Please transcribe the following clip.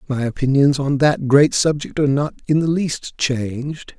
My opinions on that great subject are not in the least changed.